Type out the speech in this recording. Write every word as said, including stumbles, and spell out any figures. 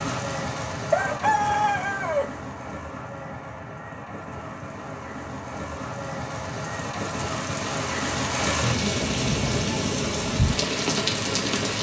(no speech)